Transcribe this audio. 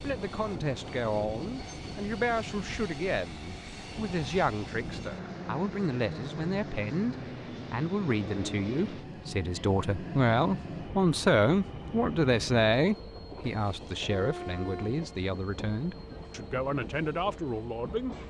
Let the contest go on, and Joubert shall shoot again, with this young trickster. I will bring the letters when they're penned, and will read them to you, said his daughter. Well, and so, what do they say? He asked the sheriff languidly as the other returned. Should go unattended after all, Lordling.